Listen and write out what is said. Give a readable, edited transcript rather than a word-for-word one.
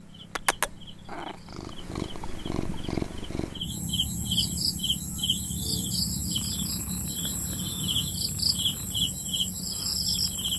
(no speech)